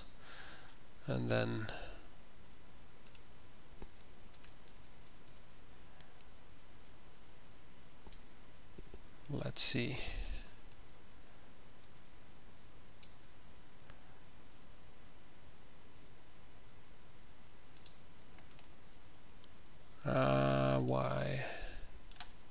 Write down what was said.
and then let's see. Why?